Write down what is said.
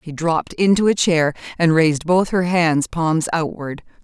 He dropped into a chair and raised both her hands, palms outward.